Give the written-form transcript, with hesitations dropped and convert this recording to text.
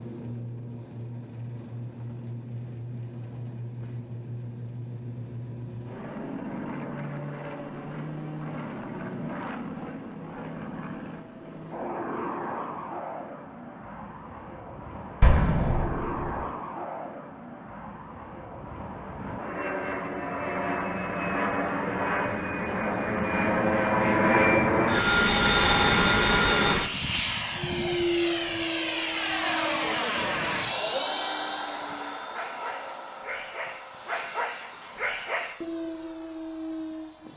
(no speech)